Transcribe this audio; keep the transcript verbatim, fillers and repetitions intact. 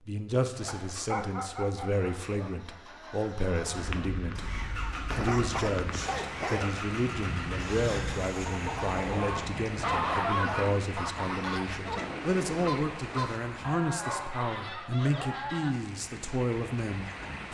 The injustice of his sentence was very flagrant. All Paris was indignant. And he was judged that his religion and wealth, rather than the crime alleged against him, had been the cause of his condemnation. Let us all work together and harness this power, and make it ease the toil of men.